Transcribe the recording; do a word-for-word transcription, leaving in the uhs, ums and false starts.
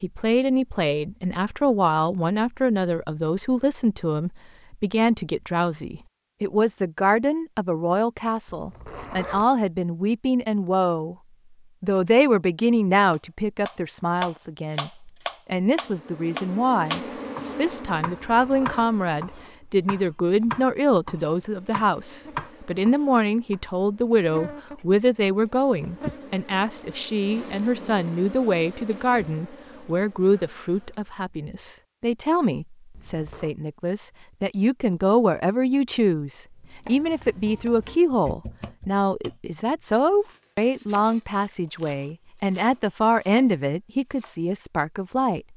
He played and he played, and after a while, one after another of those who listened to him began to get drowsy. It was the garden of a royal castle, and all had been weeping and woe, though they were beginning now to pick up their smiles again. And this was the reason why. This time the traveling comrade did neither good nor ill to those of the house. But in the morning he told the widow whither they were going, and asked if she and her son knew the way to the garden where grew the fruit of happiness. "They tell me," says Saint Nicholas, "that you can go wherever you choose, even if it be through a keyhole. Now, is that so?" Great long passageway, and at the far end of it he could see a spark of light.